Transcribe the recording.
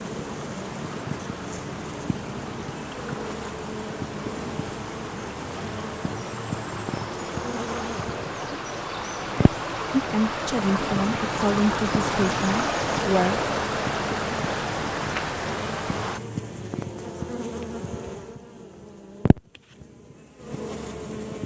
I am actually fine according to this statement. Well,